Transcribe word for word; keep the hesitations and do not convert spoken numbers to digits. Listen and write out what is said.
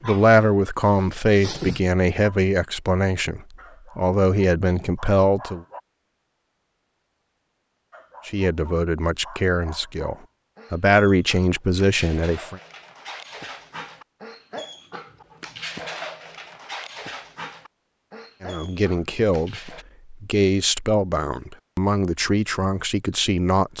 The latter, with calm faith, began a heavy explanation. Although he had been compelled to, she had devoted much care and skill. A battery changed position at a fr- and getting killed, gazed spellbound. Among the tree trunks he could see naught